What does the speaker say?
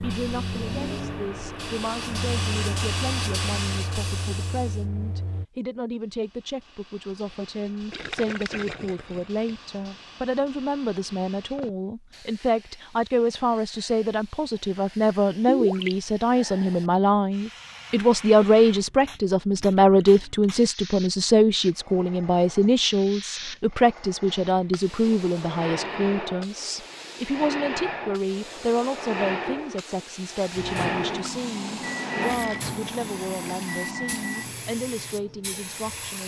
We do nothing against this. Martin tells me that he had plenty of money in his pocket for the present. He did not even take the checkbook which was offered him, saying that he would call for it later. But I don't remember this man at all. In fact, I'd go as far as to say that I'm positive I've never knowingly set eyes on him in my life. It was the outrageous practice of Mr. Meredith to insist upon his associates calling him by his initials, a practice which had earned disapproval in the highest quarters. If he was an antiquary, there are lots of old things at Saxonsteade which he might wish to see, words which never were on land or sea, and illustrating his instructional